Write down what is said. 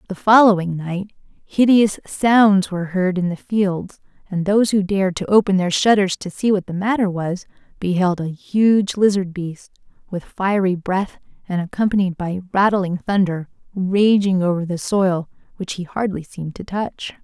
The following night, hideous sounds were heard in the fields, and those who dared to open their shutters to see what the matter was beheld a huge lizard beast, with fiery breath and accompanied by rattling thunder, raging over the soil, which he hardly seemed to touch.